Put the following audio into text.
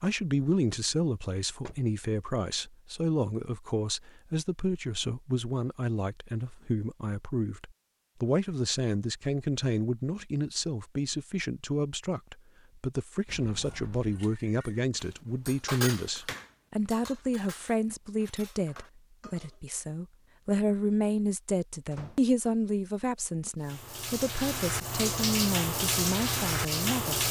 I should be willing to sell the place for any fair price, so long, of course, as the purchaser was one I liked and of whom I approved. The weight of the sand this can contain would not in itself be sufficient to obstruct, but the friction of such a body working up against it would be tremendous. Undoubtedly her friends believed her dead. Let it be so. Let her remain as dead to them. He is on leave of absence now, for the purpose of taking me home to see my father and mother.